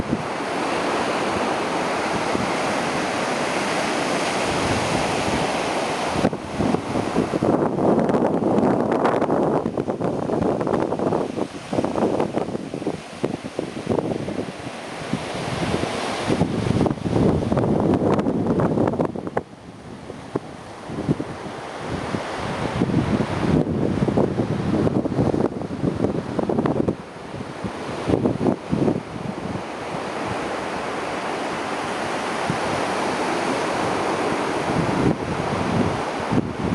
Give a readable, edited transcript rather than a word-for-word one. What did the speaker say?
(no speech)